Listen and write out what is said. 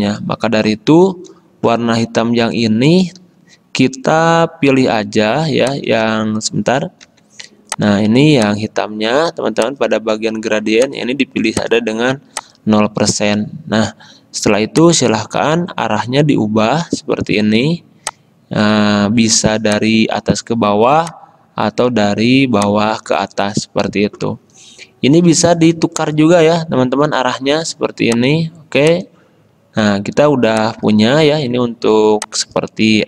Ya, maka dari itu warna hitam yang ini kita pilih aja ya, yang sebentar. Nah, ini yang hitamnya teman-teman pada bagian gradien ini dipilih ada dengan 0%. Nah, setelah itu silahkan arahnya diubah seperti ini. Nah, bisa dari atas ke bawah atau dari bawah ke atas seperti itu. Ini bisa ditukar juga ya teman-teman arahnya seperti ini. Oke. Nah, kita udah punya ya, ini untuk seperti